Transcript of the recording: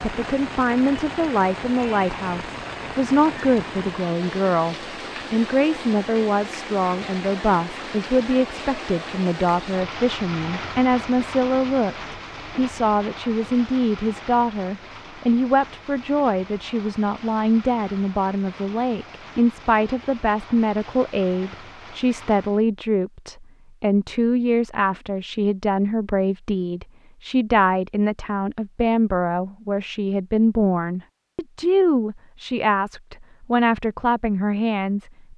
But the confinement of the life in the lighthouse was not good for the growing girl, and Grace never was strong and robust as would be expected from the daughter of fishermen. And as Marsilio looked, he saw that she was indeed his daughter, and he wept for joy that she was not lying dead in the bottom of the lake. In spite of the best medical aid, she steadily drooped, and 2 years after she had done her brave deed, she died in the town of Bamborough, where she had been born. "What did you do?" she asked, when, after clapping her hands,